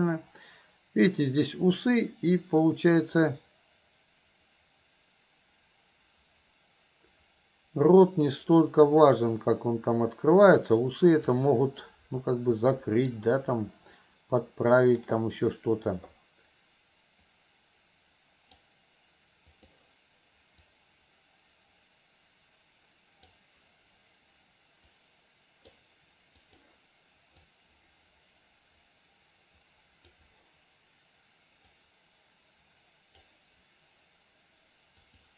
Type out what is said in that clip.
Видите, здесь усы и получается рот не столько важен, как он там открывается. Усы это могут, ну, как бы закрыть, да, там, подправить, там еще что-то.